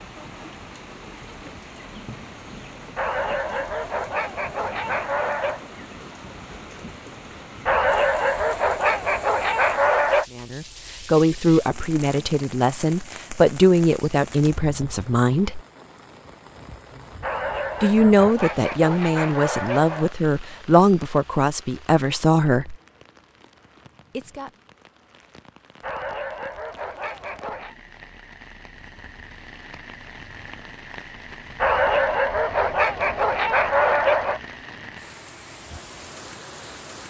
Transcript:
Going through a premeditated lesson, but doing it without any presence of mind? Do you know that that young man was in love with her long before Crosby ever saw her? It's got...